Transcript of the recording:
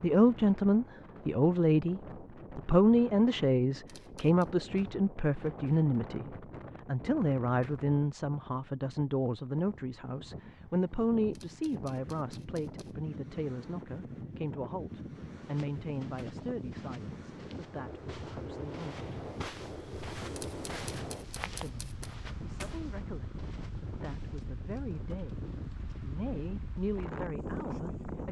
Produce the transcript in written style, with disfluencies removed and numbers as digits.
The old gentleman, the old lady, the pony and the chaise came up the street in perfect unanimity, until they arrived within some 6 doors of the notary's house, when the pony, deceived by a brass plate beneath a tailor's knocker, came to a halt, and maintained by a sturdy silence that that was the house they wanted. He suddenly recollected that was the very day, nay, nearly the very hour,